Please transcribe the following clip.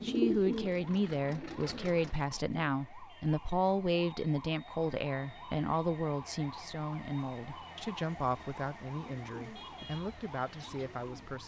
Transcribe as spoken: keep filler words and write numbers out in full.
She who had carried me there was carried past it now, and the pall waved in the damp cold air, and all the world seemed stone and mold. To jump off without any injury, and looked about to see if I was pursued.